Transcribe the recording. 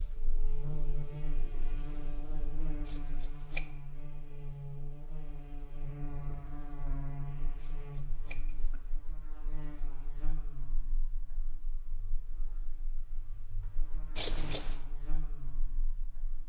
(no speech)